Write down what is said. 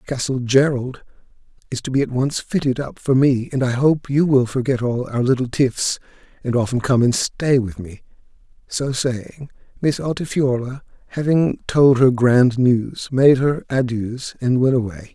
Castle Gerald is to be at once fitted up for me, and I hope you will forget all our little tiffs and often come and stay with me." So saying, Miss Altifiorla, having told her grand news, made her adieus and went away.